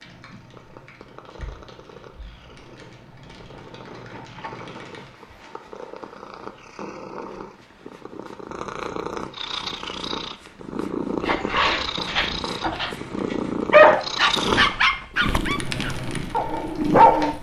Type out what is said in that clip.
(no speech)